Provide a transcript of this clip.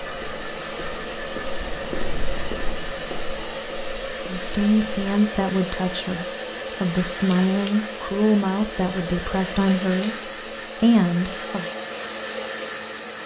The stained hands that would touch her, of the smiling, cruel mouth that would be pressed on hers, and of